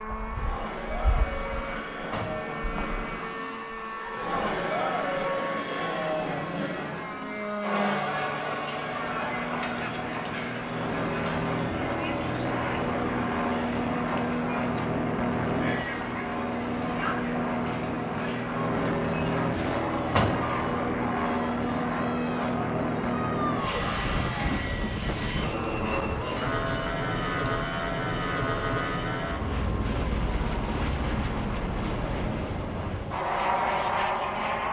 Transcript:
(no speech)